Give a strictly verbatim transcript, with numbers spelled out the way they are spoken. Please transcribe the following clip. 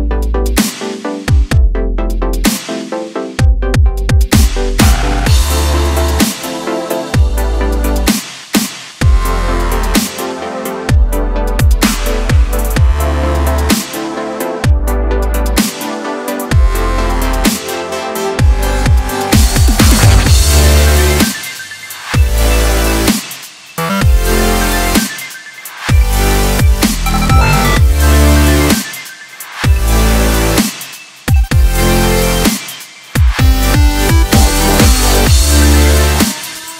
(no speech)